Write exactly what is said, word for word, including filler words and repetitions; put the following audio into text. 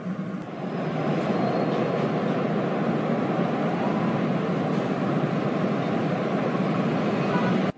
(no speech)